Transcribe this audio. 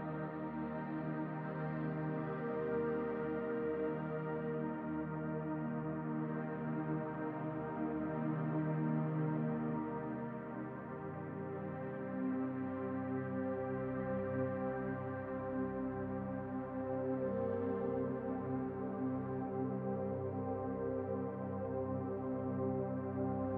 (no speech)